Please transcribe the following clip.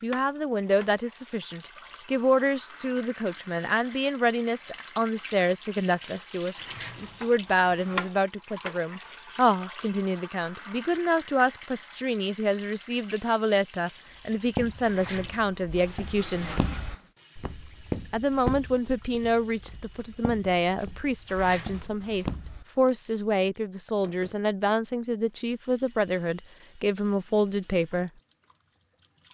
You have the window that is sufficient. Give orders to the coachman, and be in readiness on the stairs to conduct us, Stuart." The steward bowed and was about to quit the room. "Ah," continued the Count, "be good enough to ask Pastrini if he has received the tavoletta, and if he can send us an account of the execution." At the moment when Peppino reached the foot of the Mandea, a priest arrived in some haste, forced his way through the soldiers, and advancing to the chief of the Brotherhood, gave him a folded paper.